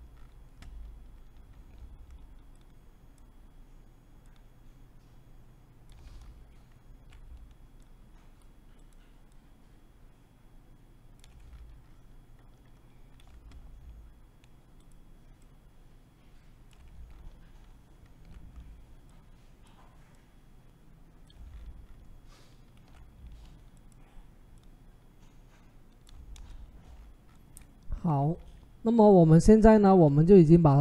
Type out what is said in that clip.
好，那么我们现在呢，我们就已经把